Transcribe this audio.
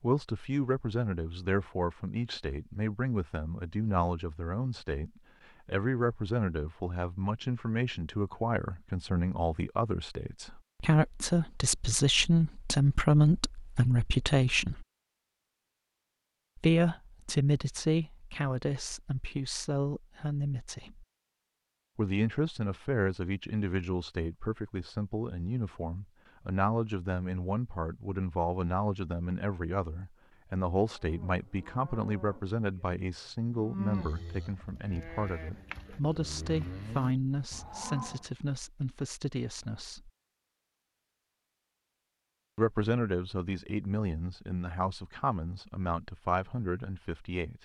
Whilst a few representatives, therefore, from each state may bring with them a due knowledge of their own state, every representative will have much information to acquire concerning all the other states. Character, disposition, temperament, and reputation. Fear, timidity, cowardice, and pusillanimity. Were the interests and affairs of each individual state perfectly simple and uniform, a knowledge of them in one part would involve a knowledge of them in every other, and the whole state might be competently represented by a single member taken from any part of it. Modesty, fineness, sensitiveness, and fastidiousness. Representatives of these 8 millions in the House of Commons amount to 558.